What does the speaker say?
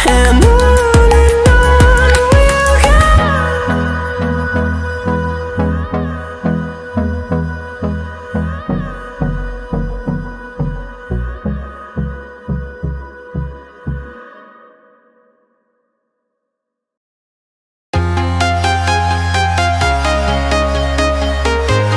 and on we'll